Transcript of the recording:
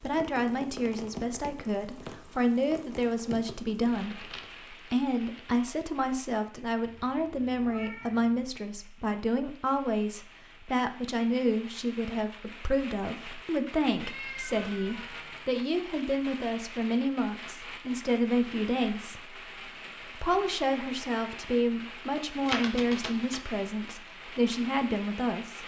But I dried my tears as best I could, for I knew that there was much to be done, and I said to myself that I would honor the memory of my mistress by doing always that which I knew she would have approved of. "One would think," said he, "that you had been with us for many months, instead of a few days." Paula showed herself to be much more embarrassed in his presence than she had been with us.